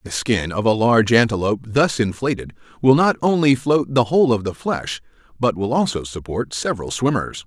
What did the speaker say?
The skin of a large antelope, thus inflated, will not only float the whole of the flesh, but will also support several swimmers.